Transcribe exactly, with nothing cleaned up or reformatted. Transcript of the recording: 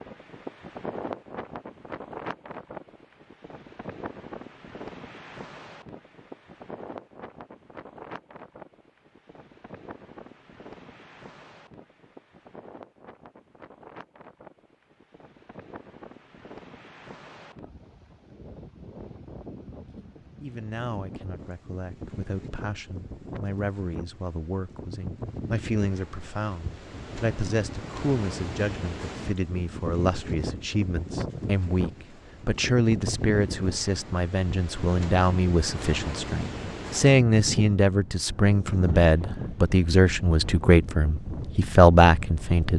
Even now I cannot recollect, without passion, my reveries while the work was in. My feelings are profound, but I possessed a coolness of judgment that fitted me for illustrious achievements. I am weak, but surely the spirits who assist my vengeance will endow me with sufficient strength. Saying this, he endeavored to spring from the bed, but the exertion was too great for him. He fell back and fainted.